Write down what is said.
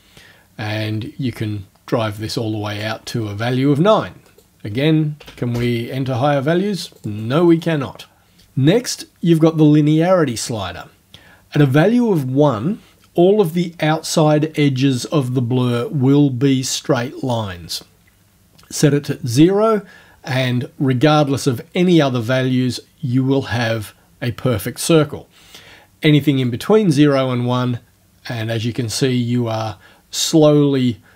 and you can drive this all the way out to a value of 9. Again, can we enter higher values? No, we cannot. Next, you've got the linearity slider. At a value of 1, all of the outside edges of the blur will be straight lines. Set it at 0, and regardless of any other values, you will have a perfect circle. Anything in between 0 and 1, and as you can see, you are slowly